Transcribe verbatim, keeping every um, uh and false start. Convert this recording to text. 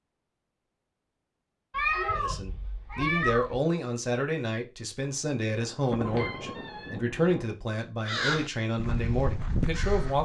Madison, leaving there only on Saturday night to spend Sunday at his home in Orange, and returning to the plant by an early train on Monday morning. Petrov